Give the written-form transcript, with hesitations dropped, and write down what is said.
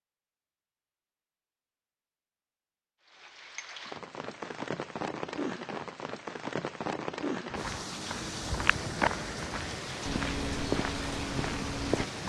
(no speech)